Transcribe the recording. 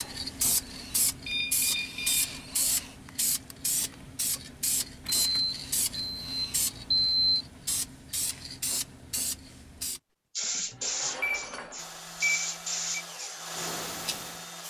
(no speech)